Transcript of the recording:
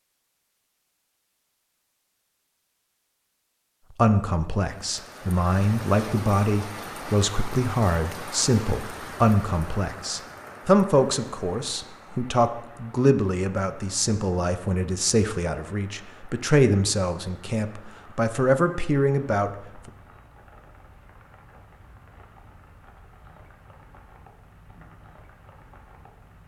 Uncomplex. The mind, like the body, grows quickly hard, simple, uncomplex. Some folks, of course, who talk glibly about the simple life when it is safely out of reach, betray themselves in camp by forever peering about